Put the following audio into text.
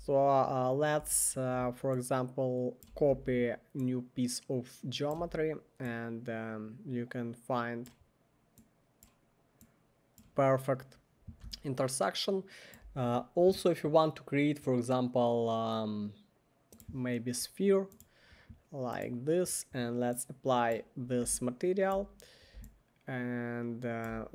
So let's, for example, copy a new piece of geometry, and you can find perfect intersection. Also, if you want to create, for example, maybe sphere like this, and let's apply this material, and